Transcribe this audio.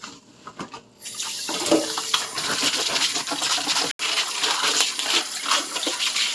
(no speech)